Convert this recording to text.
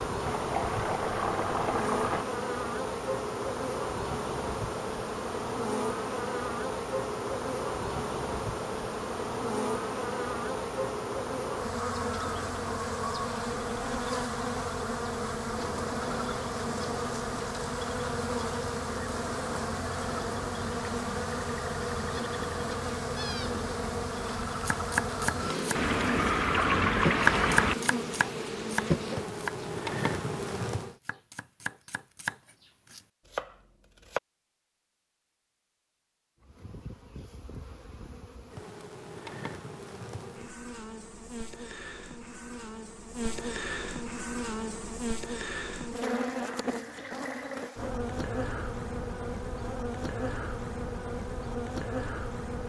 (no speech)